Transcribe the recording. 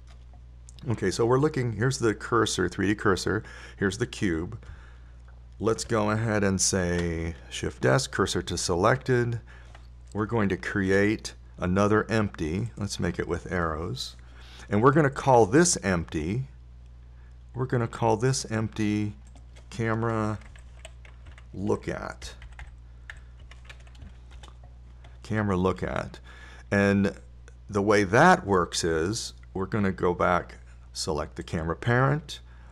Okay, so we're looking, here's the cursor, 3D cursor, here's the cube. Let's go ahead and say Shift-S, cursor to selected. We're going to create another empty. Let's make it with arrows. And we're going to call this empty. We're going to call this empty camera look at. Camera look at. And the way that works is we're going to go back, select the camera parent,